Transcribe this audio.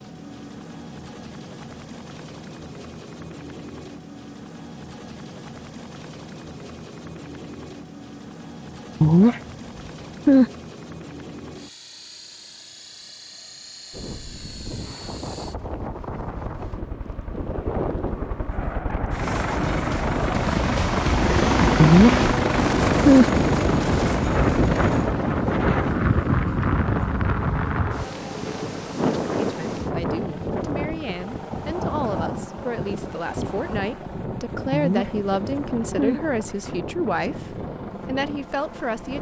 I do, to Marianne, and to all of us, for at least the last fortnight, declared that he loved and considered her as his future wife, and that he felt for us the